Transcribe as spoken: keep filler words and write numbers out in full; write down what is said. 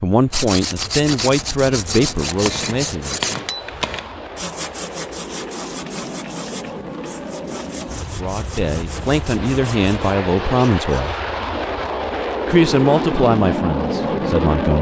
From one point, a thin white thread of vapor rose slantingly. Broad day, flanked on either hand by a low promontory. "Increase and multiply, my friends," said Montgomery.